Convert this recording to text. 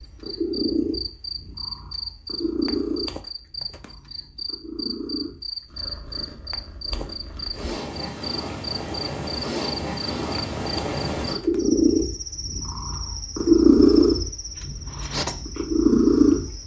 (no speech)